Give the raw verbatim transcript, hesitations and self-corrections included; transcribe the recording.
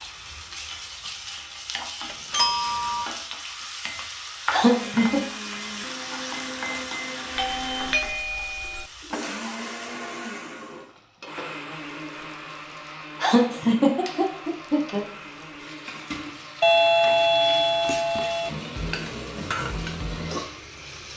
(no speech)